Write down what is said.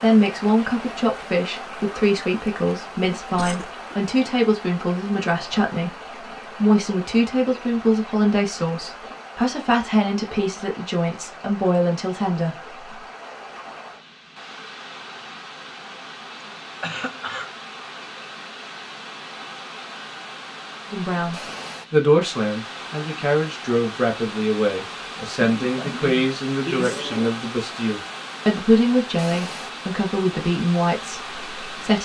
Then mix 1 cup of chopped fish with 3 sweet pickles, minced fine, and 2 tablespoonfuls of Madras chutney. Moisten with 2 tablespoonfuls of hollandaise sauce. Cut a fat hen into pieces at the joints and boil until tender. Brown. The door slammed, and the carriage drove rapidly away, ascending the quays in the direction of the Bastille. Add the pudding with jelly and cover with the beaten whites.